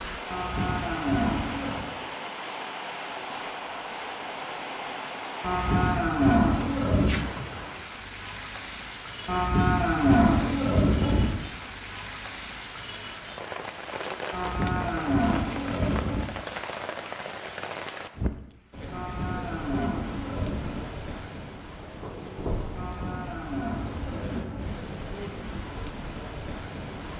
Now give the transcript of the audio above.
(no speech)